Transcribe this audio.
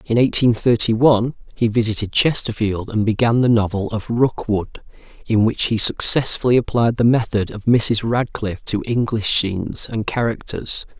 In 1831 he visited Chesterfield and began the novel of Rookwood, in which he successfully applied the method of Mrs. Radcliffe to English scenes and characters,